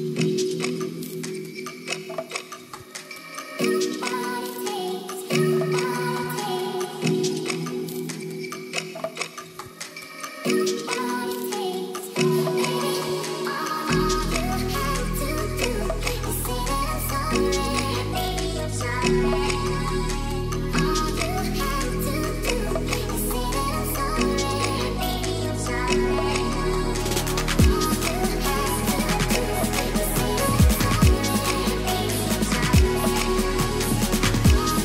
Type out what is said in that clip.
(no speech)